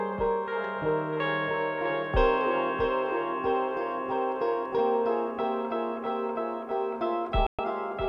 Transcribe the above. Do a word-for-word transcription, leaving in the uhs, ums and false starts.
(no speech)